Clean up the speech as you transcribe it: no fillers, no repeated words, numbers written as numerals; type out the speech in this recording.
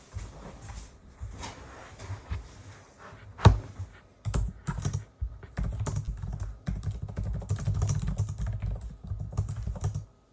(no speech)